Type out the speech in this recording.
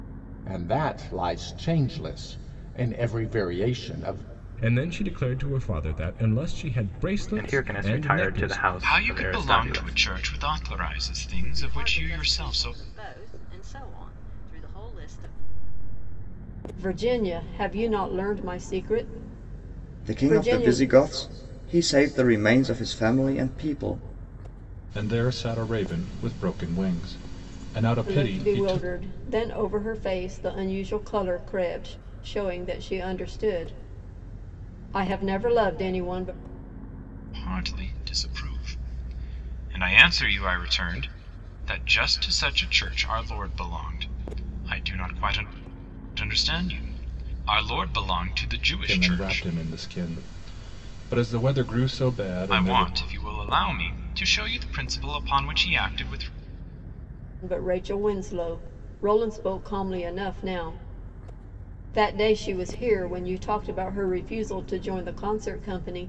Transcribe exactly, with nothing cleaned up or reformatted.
and that lies changeless in every variation of. And then she declared to her father that unless she had bracelets and Hyrcanus and retired necklace, to the house how you could belong to a church which authorizes things of which you yourself so and so on through the whole list of. Virginia, have you not learned my secret? The king Virginia. of the Visigoths, he saved the remains of his family and people. And there sat a raven with broken wings, and out of pity he bewildered. Then over her face the unusual color crept, showing that she understood. I have never loved anyone but heartily disapprove. And I answer you, I returned, that just to such a church our Lord belonged. I do not quite un understand you. Our Lord belonged to the Jewish and church. And wrapped him in the skin. But as the weather grew so bad, I want, if you will allow me, to show you the principle upon which he acted with. But Rachel Winslow. Roland spoke calmly enough now. That day she was here when you talked about her refusal to join the concert company.